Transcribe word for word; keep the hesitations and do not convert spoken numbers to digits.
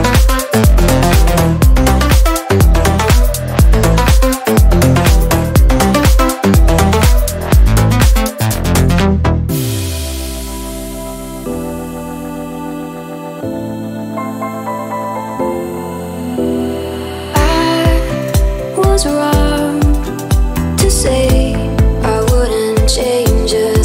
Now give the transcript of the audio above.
Wrong to say